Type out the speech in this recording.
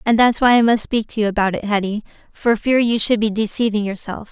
And that's why I must speak to you about it, Hetty, for fear you should be deceiving yourself.